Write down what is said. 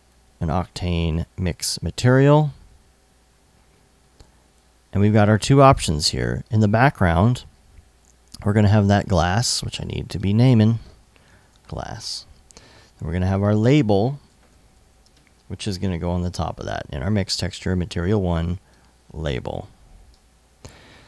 an octane mix material. And we've got our two options here. In the background, we're going to have that glass, which I need to be naming glass. And we're going to have our label, which is going to go on the top of that in our mix texture material 1 label.